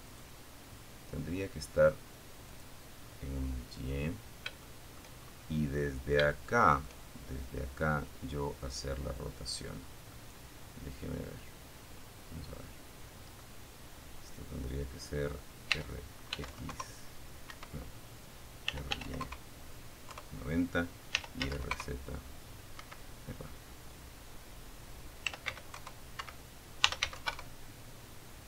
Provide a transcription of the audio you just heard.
tendría que estar en Y y desde acá yo hacer la rotación. Déjeme ver, vamos a ver, esto tendría que ser RY 90 y RZ.